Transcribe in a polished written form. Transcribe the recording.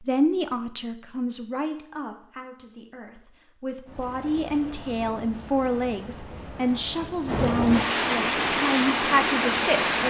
Then the otter comes right up out of the earth, with body and tail and 4 legs, and shuffles down the slope. Time he catches a fish